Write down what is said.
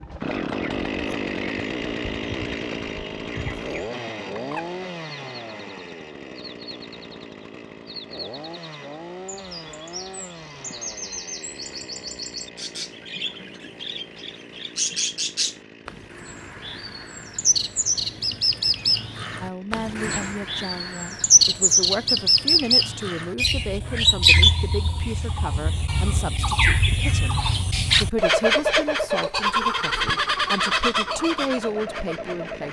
How manly and yet Jalwa. It was the work of a few minutes to remove the bacon from beneath the big pewter cover and substitute the kitten, to put a tablespoon of salt into the coffee, and to put a 2-days-old paper in place